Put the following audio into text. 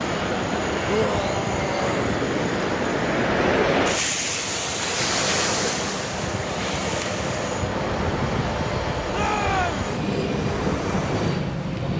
(no speech)